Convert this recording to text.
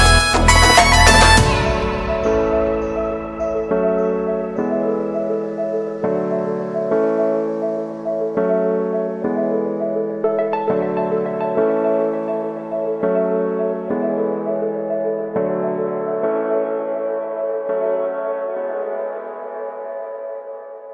(no speech)